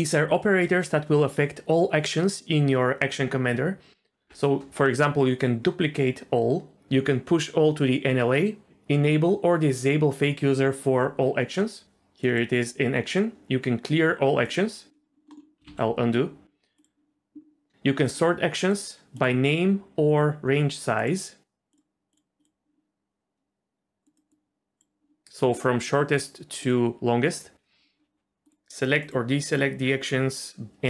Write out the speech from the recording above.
These are operators that will affect all actions in your action commander. So for example, you can duplicate all, you can push all to the NLA, enable or disable fake user for all actions. Here it is in action. You can clear all actions. I'll undo. You can sort actions by name or range size. So from shortest to longest. Select or deselect the actions